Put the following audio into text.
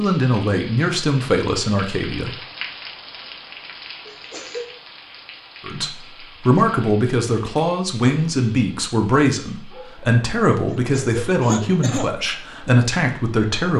Island in a lake near Stymphalus in Arcadia. Remarkable because their claws, wings, and beaks were brazen, and terrible because they fed on human flesh and attacked with their terrible